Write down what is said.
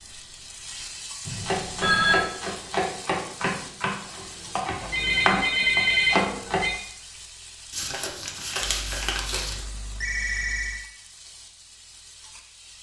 (no speech)